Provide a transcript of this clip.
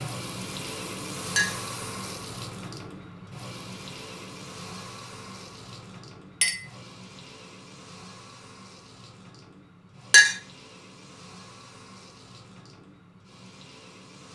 (no speech)